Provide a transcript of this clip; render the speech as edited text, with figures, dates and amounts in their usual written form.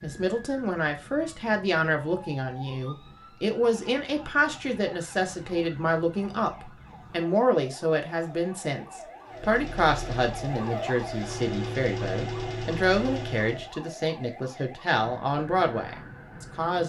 Miss Middleton, when I first had the honor of looking on you, it was in a posture that necessitated my looking up, and morally so it has been since. The party crossed the Hudson in the Jersey City ferry boat and drove in a carriage to the St. Nicholas Hotel on Broadway. Its cause